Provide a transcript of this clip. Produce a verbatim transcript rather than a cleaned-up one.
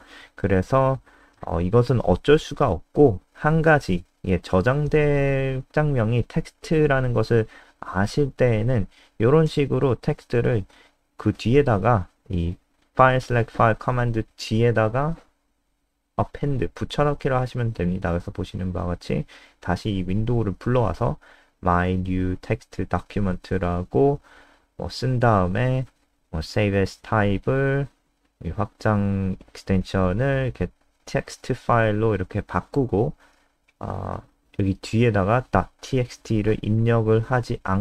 그래서 어, 이것은 어쩔 수가 없고 한 가지 예, 저장될 장면이 텍스트라는 것을 아실 때에는 이런 식으로 텍스트를 그 뒤에다가 이 file select file 커맨드 뒤에다가 append 붙여넣기를 하시면 됩니다. 그래서 보시는 바와 같이 다시 이 윈도우를 불러와서 my new text document라고 뭐 쓴 다음에 뭐 save as type을 확장 익스텐션을 이렇게 텍스트 파일로 이렇게 바꾸고 어, 여기 뒤에다가 .txt를 입력을 하지 않고